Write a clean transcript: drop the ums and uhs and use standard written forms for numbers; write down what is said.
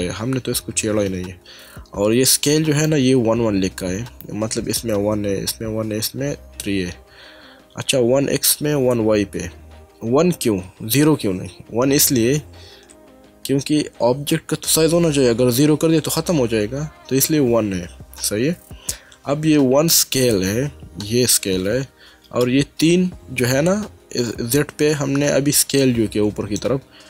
हमने तो इसको छेड़ा ही नहीं है। और ये स्केल जो है ना ये 1-1 लिखा है, मतलब इसमें 1 है, इसमें 1 है, इसमें 3 है। अच्छा 1x में 1y पे 1 क्यों, 0 क्यों नहीं? 1 इसलिए क्योंकि ऑब्जेक्ट का तो साइज़ होना चाहिए, अगर 0 कर दिया तो ख़त्म हो जाएगा, तो इसलिए 1 है। सही है। अब ये 1 स्केल है, ये स्केल है, और ये 3 जो है ना z पे हमने अभी स्केल जो किया ऊपर की तरफ,